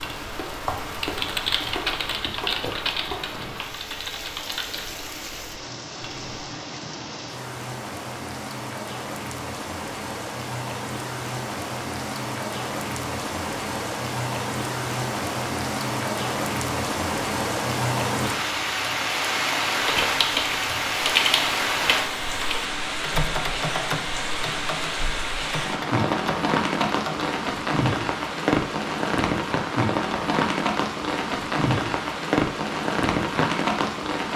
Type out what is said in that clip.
(no speech)